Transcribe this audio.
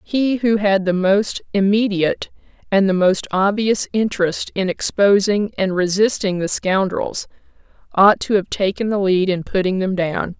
He who had the most immediate and the most obvious interest in exposing and resisting the scoundrels ought to have taken the lead in putting them down.